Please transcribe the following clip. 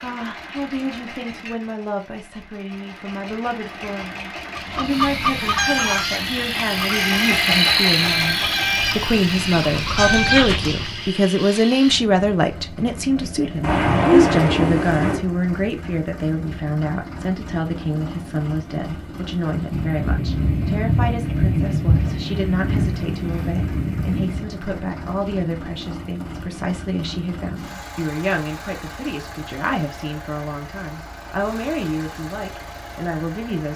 How dare you think to win my love by separating me from my beloved foreigner, and in my presence cutting off that dear hand that even you couldn't feel mine. The queen, his mother, called him Curlicue, because it was a name she rather liked, and it seemed to suit him. At this juncture, the guards, who were in great fear that they would be found out, sent to tell the king that his son was dead, which annoyed him very much. Terrified as the princess was, she did not hesitate to obey, and hastened to put back all the other precious things, precisely as she had found them. You are young, and quite the prettiest creature I have seen for a long time. I will marry you if you like, and I will give you those